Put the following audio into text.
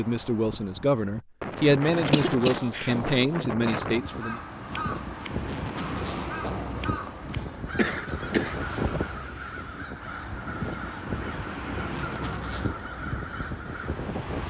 With Mr. Wilson as governor, he had managed Mr. Wilson's campaigns in many states for the...